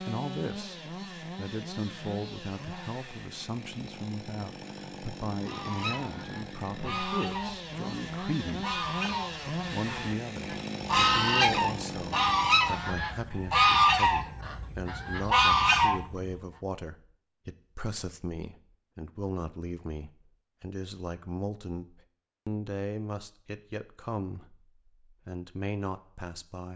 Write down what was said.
And all this thou didst unfold without the help of assumptions from without, but by inherent and proper proofs, drawing credence one from the other, like the rule also that when happiness is heavy, and not like a fluid wave of water, it presseth me, and will not leave me, and is like molten. One day must it yet come, and may not pass by.